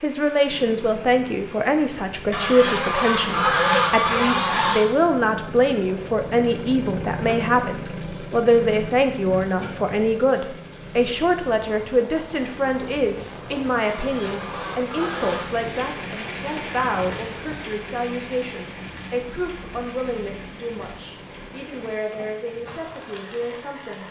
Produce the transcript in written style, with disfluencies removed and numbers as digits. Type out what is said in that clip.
His relations will thank you for any such gratuitous attention. At least, they will not blame you for any evil that may happen, whether they thank you or not for any good. A short letter to a distant friend is, in my opinion, an insult like that of a slight bow or cursory salutation, a proof of unwillingness to do much, even where there is a necessity of doing something.